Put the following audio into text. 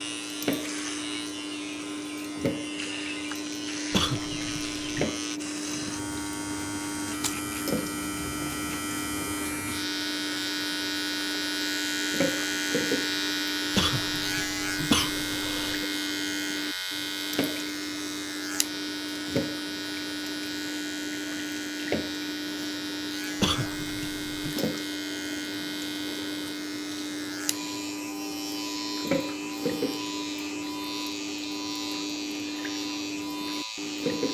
(no speech)